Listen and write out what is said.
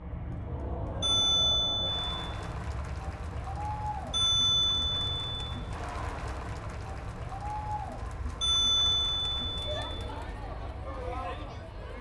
(no speech)